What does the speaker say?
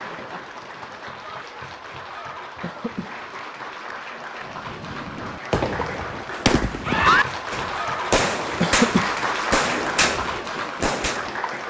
(no speech)